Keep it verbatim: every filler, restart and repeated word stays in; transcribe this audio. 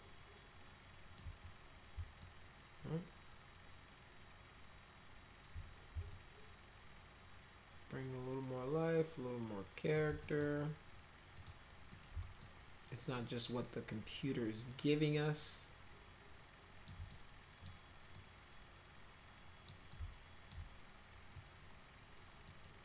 Bring a little more life, a little more character. It's not just what the computer is giving us.